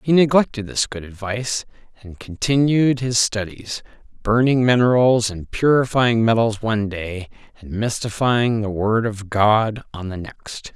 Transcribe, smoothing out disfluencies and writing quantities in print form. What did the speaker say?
He neglected this good advice and continued his studies, burning minerals and purifying metals one day and mystifying the Word of God on the next.